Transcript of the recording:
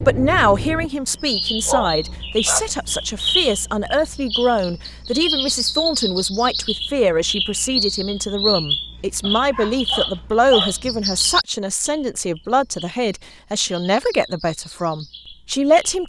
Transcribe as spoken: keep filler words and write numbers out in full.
But now, hearing him speak inside, they set up such a fierce, unearthly groan that even Missus Thornton was white with fear as she preceded him into the room. It's my belief that the blow has given her such an ascendancy of blood to the head as she'll never get the better from. She let him